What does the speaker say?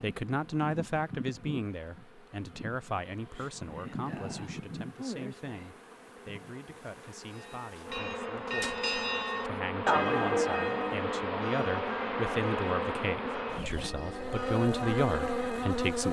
They could not deny the fact of his being there, and to terrify any person or accomplice who should attempt the same thing, they agreed to cut Cassim's body into 4 quarters, to hang 2 on one side and 2 on the other, within the door of the cave. Yourself, but go into the yard and take some